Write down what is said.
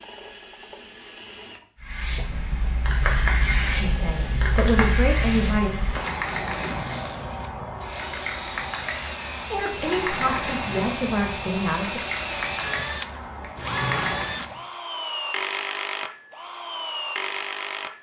Okay, that would be great any process yet of our getting out of it.